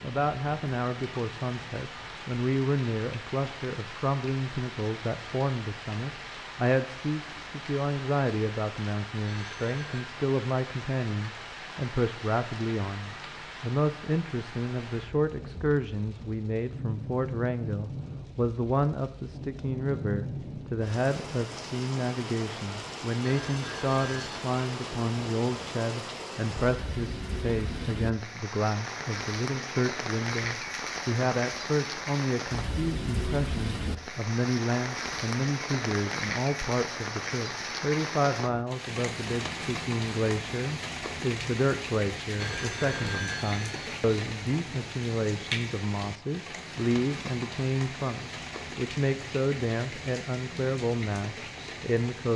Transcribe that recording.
About half an hour before sunset, when we were near a cluster of crumbling pinnacles that formed the summit, I had ceased to feel anxiety about the mountaineering strength and skill of my companions, and pushed rapidly on. The most interesting of the short excursions we made from Fort Wrangell was the one up the Stickeen River to the head of steam navigation, when Nathan's daughter climbed upon the old shed and pressed his face against the glass of the little church window. We had at first only a confused impression of many lamps and many figures in all parts of the church. 35 miles above the Big Stickeen Glacier is the Dirt Glacier, the second in size. Those deep accumulations of mosses, leaves, and decaying trunks, which make so damp and unclearable mass in the coast.